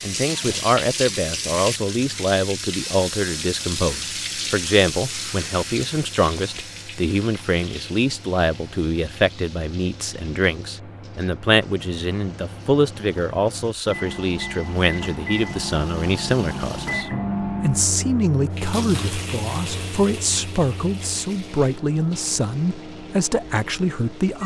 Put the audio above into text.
and things which are at their best are also least liable to be altered or discomposed. For example, when healthiest and strongest, the human frame is least liable to be affected by meats and drinks, and the plant which is in the fullest vigor also suffers least from winds or the heat of the sun or any similar causes. And seemingly covered with frost, for it sparkled so brightly in the sun as to actually hurt the eye.